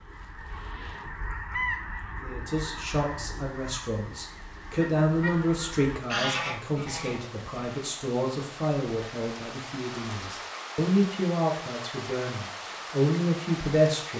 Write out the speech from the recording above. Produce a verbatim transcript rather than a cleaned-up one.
Theatres, shops and restaurants cut down the number of streetcars and confiscated the private stores of firewood held by the few dealers. Only a few arc lights were burning, only a few pedestrians